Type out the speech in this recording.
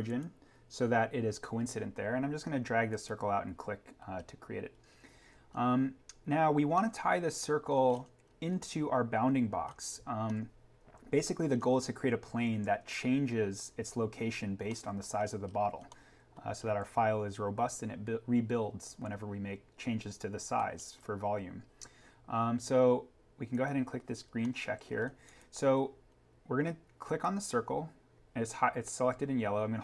origin so that it is coincident there. And I'm just going to drag the circle out and click to create it. Now we want to tie this circle into our bounding box. Basically the goal is to create a plane that changes its location based on the size of the bottle, so that our file is robust and it rebuilds whenever we make changes to the size for volume. So we can go ahead and click this green check here. So we're going to click on the circle, and it's selected in yellow. I'm going to